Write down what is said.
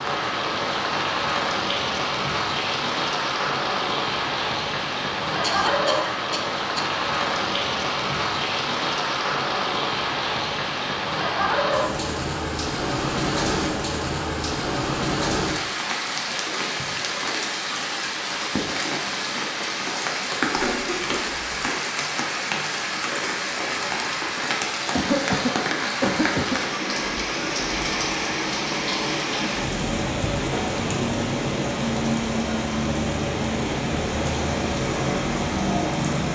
(no speech)